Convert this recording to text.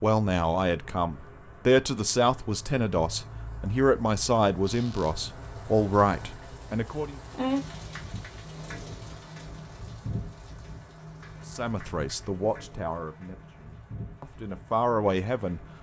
Well now, I had come. There to the south was Tenedos, and here at my side was Imbros. All right, and according to Samothrace, the watchtower of Neptune, in a faraway heaven,